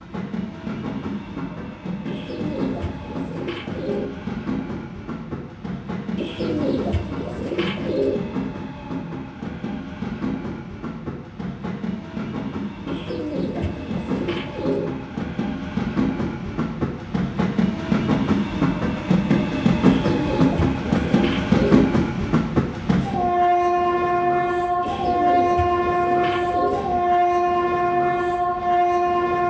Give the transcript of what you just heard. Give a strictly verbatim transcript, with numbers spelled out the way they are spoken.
(no speech)